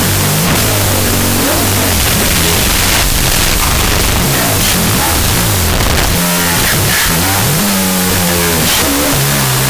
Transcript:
(no speech)